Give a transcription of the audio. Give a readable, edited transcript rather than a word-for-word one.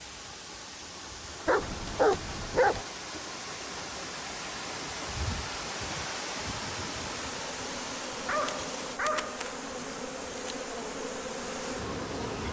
(no speech)